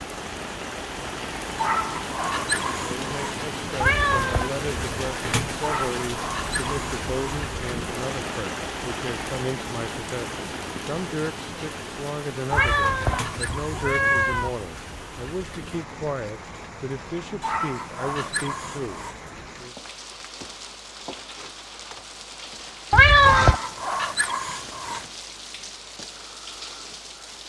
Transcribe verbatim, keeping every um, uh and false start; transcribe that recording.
Which has come into my possession. Some dirt sticks longer than other dirt, but no dirt is immortal. I wish to keep quiet, but if Bishop speaks, I will speak true.